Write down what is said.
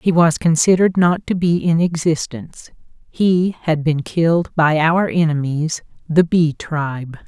He was considered not to be in existence. He had been killed by our enemies, the Bee tribe.